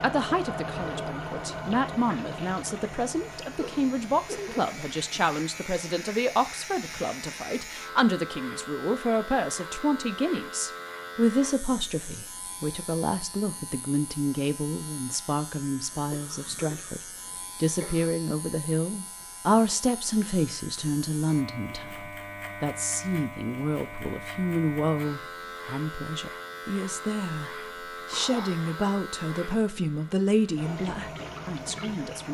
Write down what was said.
At the height of the college banquet, Matt Monmouth announced that the president of the Cambridge Boxing Club had just challenged the president of the Oxford Club to fight, under the King's rule, for a purse of 20 guineas. With this apostrophe, we took a last look at the glinting gables and sparkling spires of Stratford, disappearing over the hill. Our steps and faces turned to London town, that seething whirlpool of human woe and pleasure. Yes, there, shedding about her the perfume of the lady in black. I screamed as